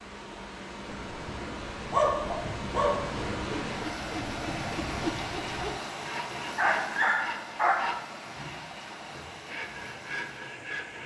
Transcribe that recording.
(no speech)